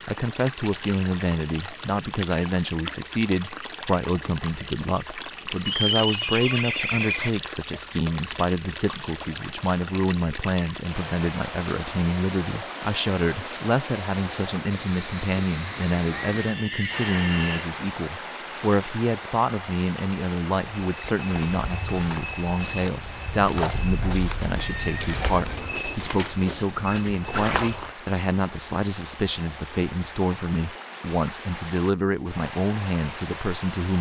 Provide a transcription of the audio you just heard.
I confessed to a feeling of vanity, not because I eventually succeeded, or I owed something to good luck, but because I was brave enough to undertake such a scheme in spite of the difficulties which might have ruined my plans and prevented my ever attaining liberty. I shuddered, less at having such an infamous companion than at his evidently considering me as his equal, for if he had thought of me in any other light he would certainly not have told me this long tale, doubtless in the belief that I should take his part. He spoke to me so kindly and quietly that I had not the slightest suspicion of the fate in store for me, once, and to deliver it with my own hand to the person to whom